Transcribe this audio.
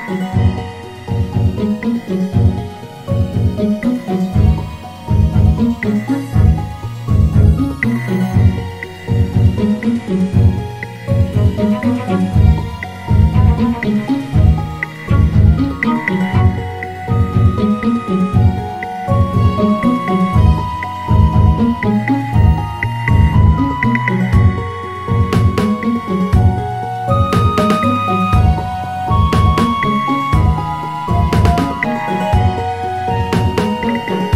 (no speech)